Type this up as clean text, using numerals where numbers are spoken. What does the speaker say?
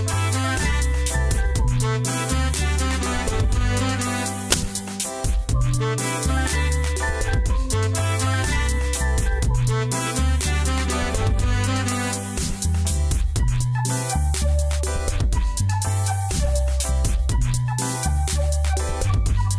(no speech)